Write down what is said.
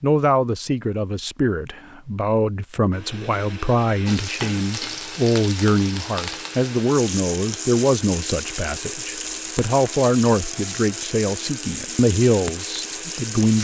Know thou the secret of a spirit, bowed from its wild pride into shame, O yearning heart! As the world knows, there was no such passage. But how far north did Drake sail seeking it? On the hills, the